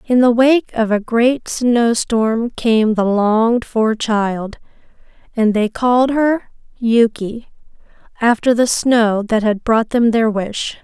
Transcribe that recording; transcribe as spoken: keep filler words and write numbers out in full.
In the wake of a great snowstorm came the longed-for child, and they called her Yuki, after the snow that had brought them their wish.